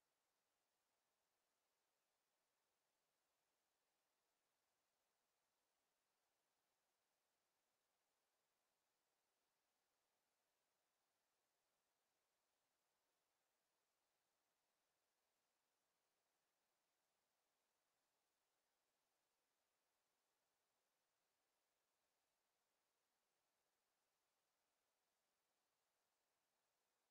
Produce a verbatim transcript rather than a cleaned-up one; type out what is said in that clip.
(no speech)